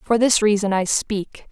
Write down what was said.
For this reason I speak.